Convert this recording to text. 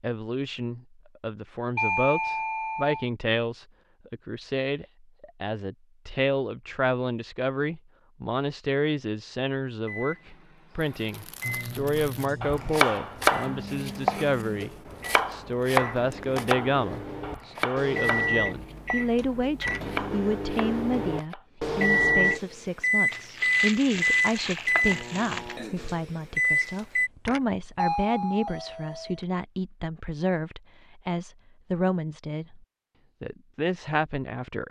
evolution of the forms of boats, Viking tales, a crusade as a tale of travel and discovery, monasteries as centers of work, printing, story of Marco Polo, Columbus's discovery, story of Vasco da Gama, story of Magellan. He laid a wager he would tame Medea in the space of 6 months. Indeed, I should think not, replied Monte Cristo. Dormice are bad neighbors for us who do not eat them preserved, as the Romans did. That this happened after